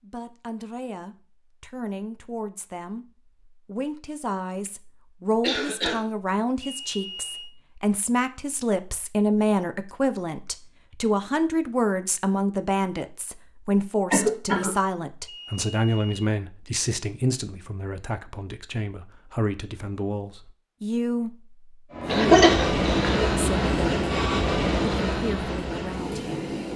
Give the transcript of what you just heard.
But Andrea, turning towards them, winked his eyes, rolled his tongue around his cheeks, and smacked his lips in a manner equivalent to 100 words among the bandits when forced to be silent. And Sir Daniel and his men, desisting instantly from their attack upon Dick's chamber, hurried to defend the walls. You said Philip, looking fearfully around him.